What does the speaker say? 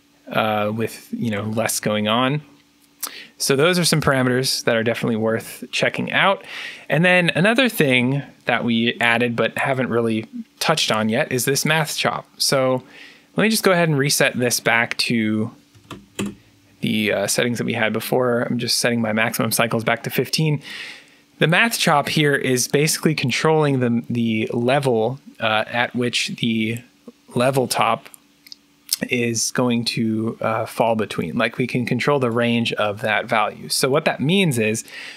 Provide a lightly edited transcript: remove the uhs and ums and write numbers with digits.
with, less going on. So those are some parameters that are definitely worth checking out. And then another thing that we added but haven't really touched on yet is this math chop. So let me just go ahead and reset this back to the settings that we had before. I'm just setting my maximum cycles back to 15. The math chop here is basically controlling the level at which the level top is going to fall between. Like, we can control the range of that value. So what that means is